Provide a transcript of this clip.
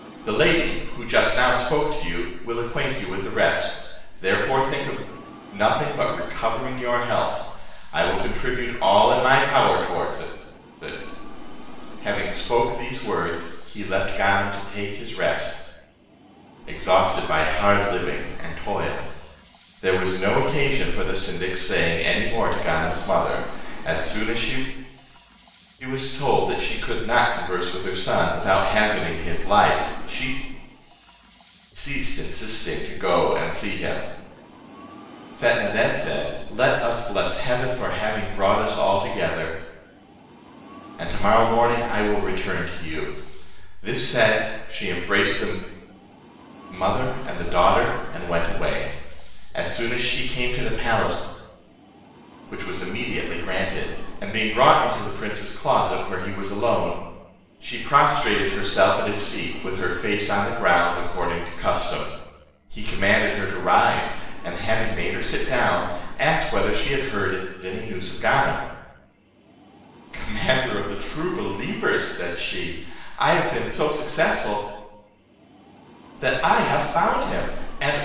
The lady who just now spoke to you will acquaint you with the rest. Therefore think of nothing but recovering your health. I will contribute all in my power towards it. Having spoke these words, he left Ganem to take his rest, exhausted by hard living and toil. There was no occasion for the Syndic's saying any more to Ganem's mother. As soon as she was told that she could not converse with her son without hazarding his life, she ceased insisting to go and see him. Fetnah then said, "Let us bless heaven for having brought us all together, and tomorrow morning I will return to you." This said, she embraced the mother and the daughter and went away. As soon as she came to the palace, which was immediately granted, and being brought into the prince's closet where he was alone, she prostrated herself at his feet with her face on the ground according to custom. He commanded her to rise, and having made her sit down, asked whether she had heard any news of Ganem. "Commander of the true believers," said she, "I have been so successful that I have found him,